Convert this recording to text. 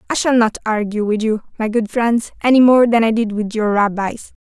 I shall not argue with you, my good friends, any more than I did with your rabbis.